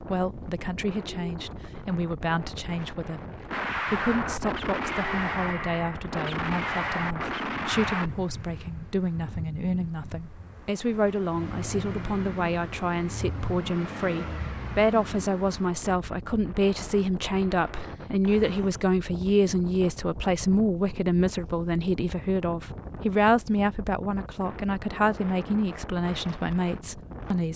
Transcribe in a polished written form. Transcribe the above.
Well, the country had changed, and we were bound to change with it. We couldn't stop stuffing the hollow day after day, month after month, shooting and horse breaking, doing nothing and earning nothing. As we rode along, I settled upon the way I'd try and set poor Jim free. Bad off as I was myself, I couldn't bear to see him chained up, and knew that he was going for years and years to a place more wicked and miserable than he'd ever heard of. He roused me up about 1 o'clock, and I could hardly make any explanation to my mates.